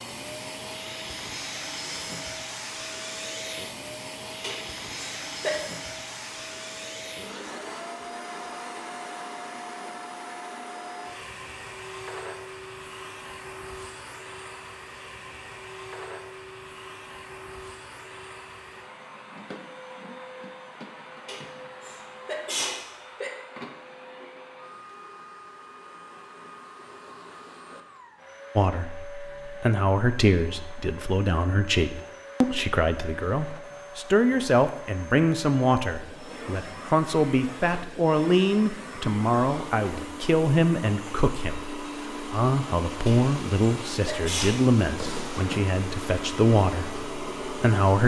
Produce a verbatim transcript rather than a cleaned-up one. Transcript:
Water, and how her tears did flow down her cheek. She cried to the girl, "Stir yourself and bring some water. Let Hansel be fat or lean, tomorrow I will kill him and cook him." Ah, how the poor little sister did lament when she had to fetch the water, and how her